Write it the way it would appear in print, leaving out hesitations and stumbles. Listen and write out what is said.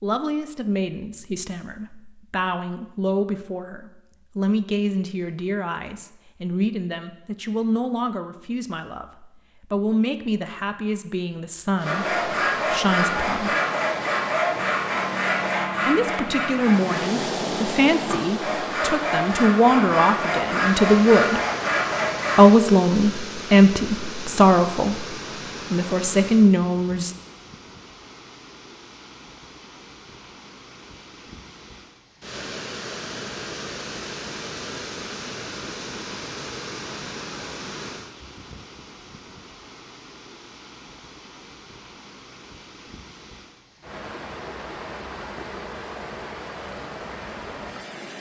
"Loveliest of maidens," he stammered, bowing low before her, "let me gaze into your dear eyes, and read in them that you will no longer refuse my love, but will make me the happiest being the sun shines upon." On this particular morning the fancy took them to wander off again into the wood. All was lonely, empty, sorrowful, and the forsaken gnome